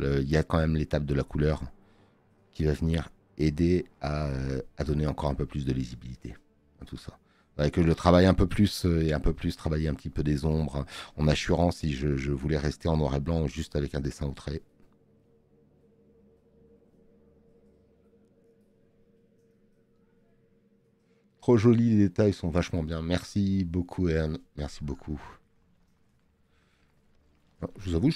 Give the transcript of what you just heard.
il y a quand même l'étape de la couleur qui va venir aider à donner encore un peu plus de lisibilité à tout ça. Avec que je travaille un peu plus et un peu plus travailler un petit peu des ombres en assurant si je voulais rester en noir et blanc juste avec un dessin au trait. Trop joli, les détails sont vachement bien. Merci beaucoup, Anne. Merci beaucoup. Je vous avoue,